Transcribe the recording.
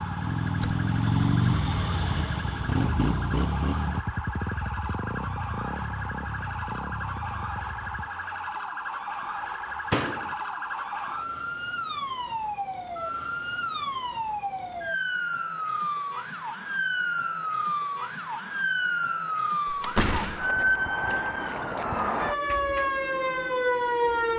(no speech)